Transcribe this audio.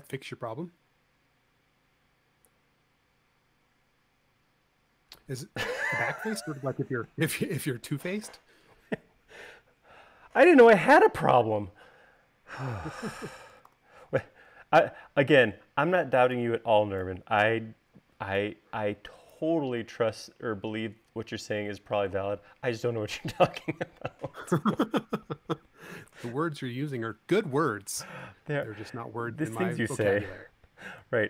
fix your problem. Is it back-faced, sort of like if you're two-faced? I didn't know I had a problem. Again, I'm not doubting you at all, Nerman. I totally trust or believe what you're saying is probably valid. I just don't know what you're talking about. The words you're using are good words. They're just not words in my vocabulary. Say. Right.